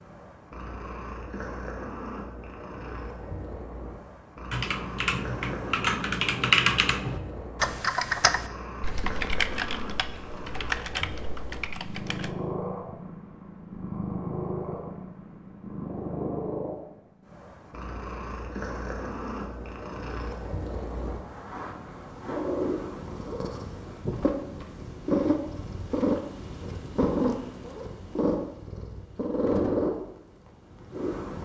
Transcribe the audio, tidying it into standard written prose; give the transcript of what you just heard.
(no speech)